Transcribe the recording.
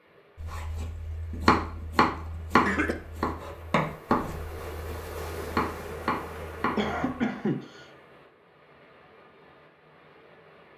(no speech)